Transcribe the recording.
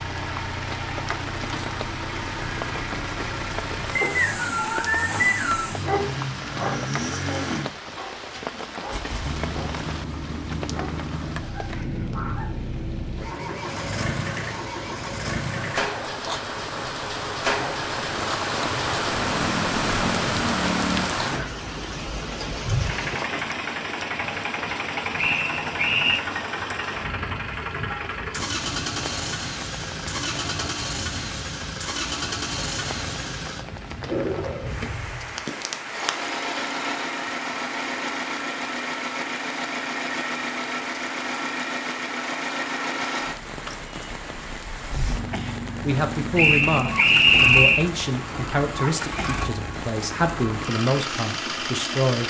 We have before remarked the more ancient and characteristic features of the place had been, for the most part, destroyed.